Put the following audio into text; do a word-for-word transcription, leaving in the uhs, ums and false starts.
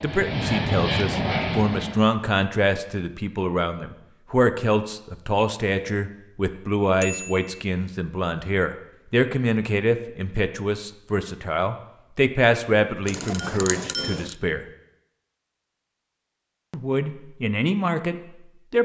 The Britons, he tells us, form a strong contrast to the people around them, who are Celts of tall stature, with blue eyes, white skins, and blonde hair. They're communicative, impetuous, versatile. They pass rapidly from courage to despair. Wood in any market, they're